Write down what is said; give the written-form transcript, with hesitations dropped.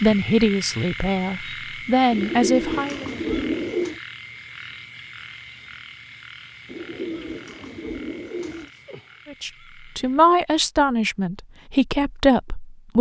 then hideously pale, then, as if hiding. Which, to my astonishment, he kept up,